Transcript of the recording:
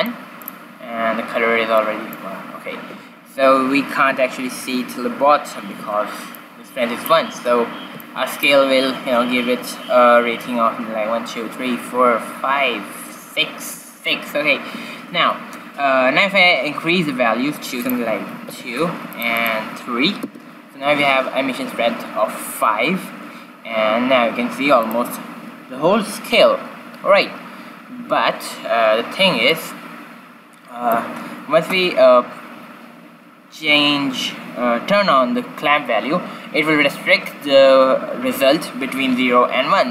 and the color is already okay. So we can't actually see till the bottom because the strength is 1. So our scale will give it a rating of like 1, 2, 3, 4, 5, 6. Okay. Now if I increase the values to something like 2 and 3, so now we have emission strength of 5, and now you can see almost the whole scale. Alright, but the thing is, once we turn on the clamp value, it will restrict the result between 0 and 1.